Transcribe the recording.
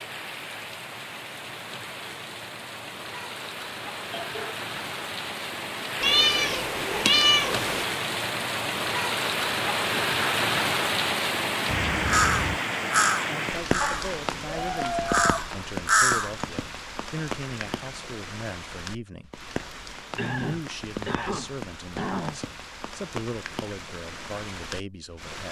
Entertaining a houseful of men for an evening. He knew she had not a servant in the house, except a little colored girl guarding the babies overhead.